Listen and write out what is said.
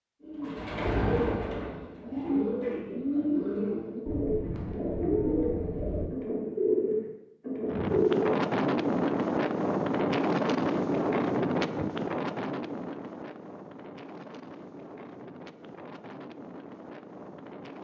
(no speech)